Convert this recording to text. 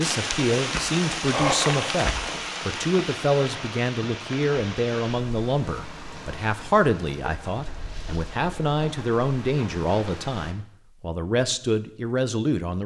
This appeal seemed to produce some effect, for two of the fellows began to look here and there among the lumber, but half-heartedly, I thought, and with half an eye to their own danger all the time, while the rest stood irresolute on the